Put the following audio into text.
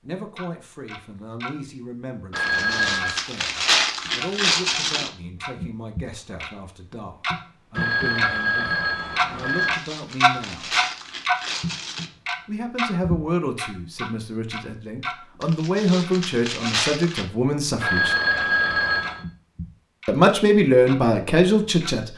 Never quite free from an uneasy remembrance of the man in the storm, I'd always looked about me in taking my guest out after dark, and in bringing him down, and I looked about me now. "We happen to have a word or two," said Mr. Richards at length, "on the way home from church on the subject of women's suffrage. Much may be learned by a casual chit-chat